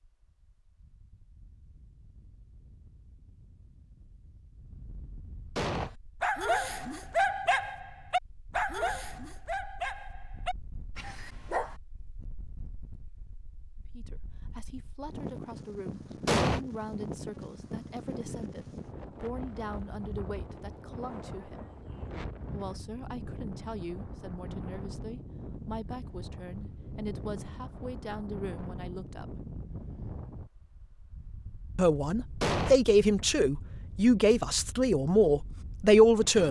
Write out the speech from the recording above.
Peter, as he fluttered across the room, going round in circles that ever descended, borne down under the weight that clung to him. "Well, sir, I couldn't tell you," said Morton nervously. "My back was turned, and it was halfway down the room when I looked up." "Per one? They gave him 2. You gave us 3 or more. They all returned.